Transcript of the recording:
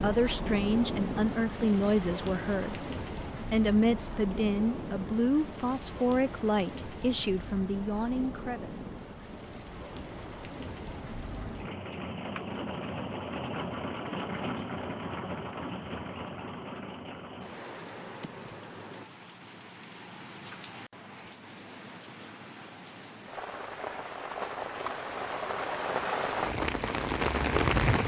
other strange and unearthly noises were heard, and amidst the din, a blue phosphoric light issued from the yawning crevice.